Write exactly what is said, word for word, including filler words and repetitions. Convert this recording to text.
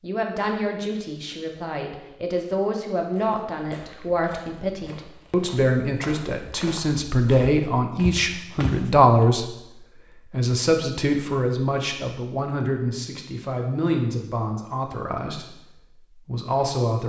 "You have done your duty," she replied. "It is those who have not done it who are to be pitied." Notes bearing interest at two cents per day on each hundred dollars, as a substitute for as much of the one hundred sixty-five millions of bonds authorized, was also authorized.